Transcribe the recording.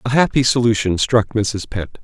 A happy solution struck Mrs. Pet.